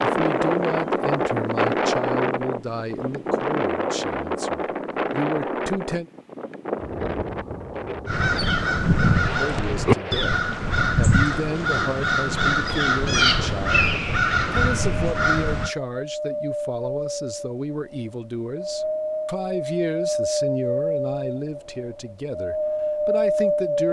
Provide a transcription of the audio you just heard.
"If we do not enter, my child will die in the cold," she answered. "We were too tender to death. Have you then the hard husband to kill your own child? Tell us of what we are charged, that you follow us as though we were evildoers. 5 years the Signor and I lived here together, but I think that during